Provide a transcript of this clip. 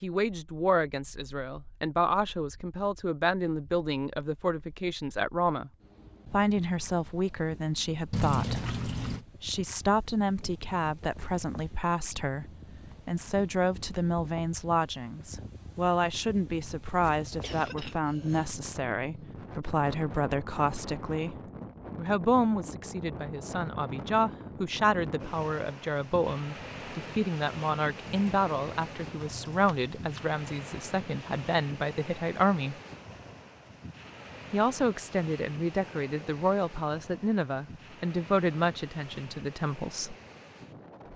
He waged war against Israel, and Baasha was compelled to abandon the building of the fortifications at Ramah. Finding herself weaker than she had thought, she stopped an empty cab that presently passed her, and so drove to the Milvains' lodgings. "Well, I shouldn't be surprised if that were found necessary," replied her brother caustically. Rehoboam was succeeded by his son Abijah, who shattered the power of Jeroboam, defeating that monarch in battle after he was surrounded, as Ramses II had been by the Hittite army. He also extended and redecorated the royal palace at Nineveh, and devoted much attention to the temples.